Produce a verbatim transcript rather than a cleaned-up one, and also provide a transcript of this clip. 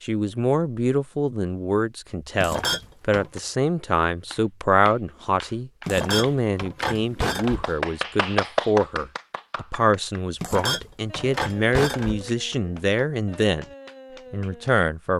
She was more beautiful than words can tell, but at the same time so proud and haughty that no man who came to woo her was good enough for her. A parson was brought, and she had to marry the musician there and then. In return for a